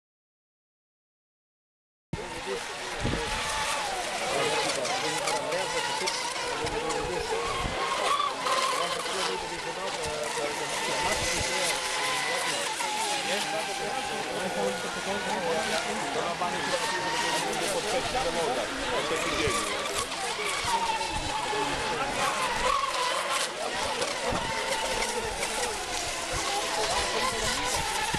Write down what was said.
(no speech)